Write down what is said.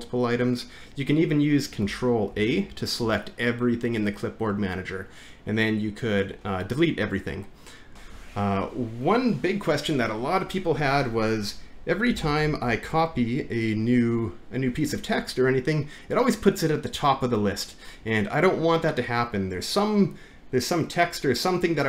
multiple items. You can even use Control-A to select everything in the clipboard manager, and then you could delete everything. One big question that a lot of people had was, every time I copy a new piece of text or anything, it always puts it at the top of the list, and I don't want that to happen. There's some text or something that